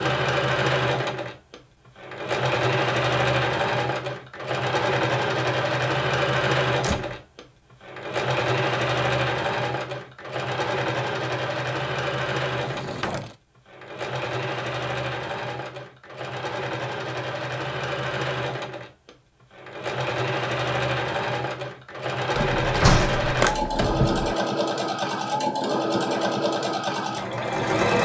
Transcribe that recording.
(no speech)